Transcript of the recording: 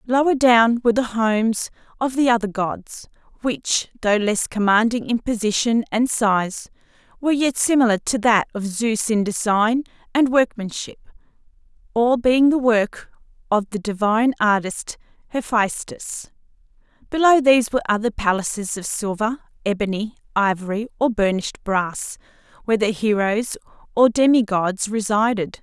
Lower down were the homes of the other gods, which, though less commanding in position and size, were yet similar to that of Zeus in design and workmanship, all being the work of the divine artist Hephaestus. Below these were other palaces of silver, ebony, ivory, or burnished brass, where the heroes or demigods resided.